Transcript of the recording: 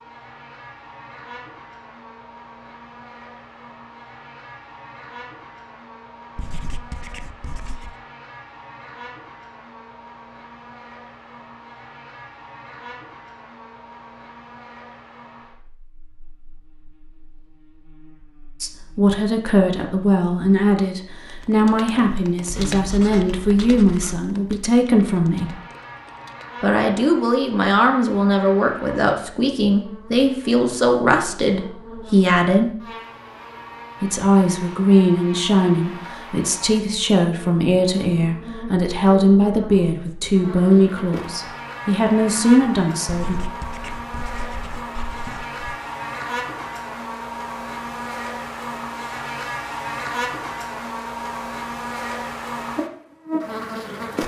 what had occurred at the well, and added, "Now my happiness is at an end, for you, my son, will be taken from me." "But I do believe my arms will never work without squeaking. They feel so rusted," he added. Its eyes were green and shining, its teeth showed from ear to ear, and it held him by the beard with 2 bony claws. He had no sooner done so